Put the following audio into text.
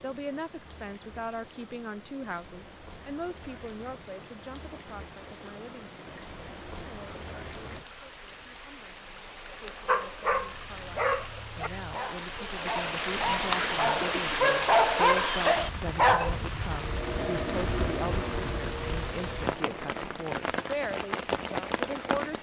There'll be enough expense without our keeping on 2 houses, and most people in your place would jump at the prospect of my living here, and slipping away without feeling superfluous encumbrance on me," hastily replied Miss Carlyle. And now, when the people began to hoot and jostle in the digging school, Bailey felt that he could hold his tongue. He was close to the eldest prisoner, and in an instant he had cut the cord. "There, Lady Isabel, within orders